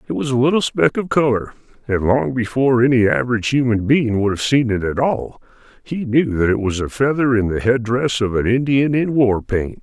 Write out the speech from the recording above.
It was a little speck of color, and long before any average human being would have seen it at all, he knew that it was a feather in the headdress of an Indian in war paint.